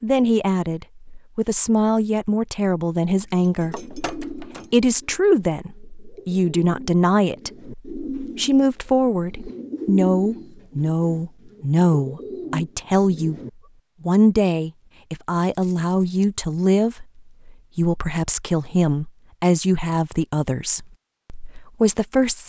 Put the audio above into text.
Then he added, with a smile yet more terrible than his anger, "It is true, then? You do not deny it?" She moved forward. "No, no, no, I tell you. One day, if I allow you to live, you will perhaps kill him, as you have the others." Was the first